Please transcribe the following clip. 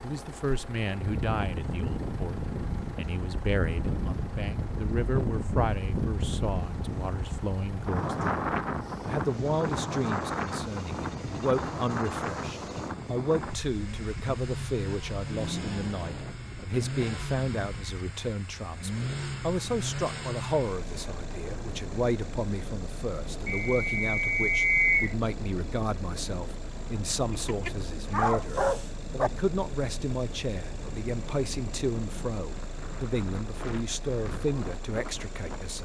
He was the first man who died at the old port, and he was buried on the bank of the river where Friday first saw its waters flowing towards them. I had the wildest dreams concerning him, and woke unrefreshed. I woke too to recover the fear which I had lost in the night of his being found out as a returned transport. I was so struck by the horror of this idea, which had weighed upon me from the first, and the working out of which would make me regard myself in some sort as his murderer, that I could not rest in my chair, but began pacing to and fro of England before you stir a finger to extricate yourself.